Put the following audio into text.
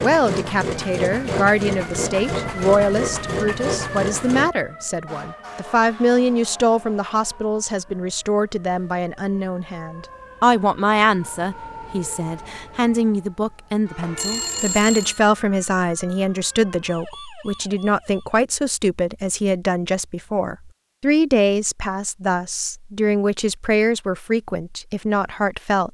"Well, Decapitator, guardian of the state, royalist, Brutus, what is the matter?" said one. "The 5 million you stole from the hospitals has been restored to them by an unknown hand." "I want my answer," he said, handing me the book and the pencil. The bandage fell from his eyes, and he understood the joke, which he did not think quite so stupid as he had done just before. 3 days passed thus, during which his prayers were frequent, if not heartfelt,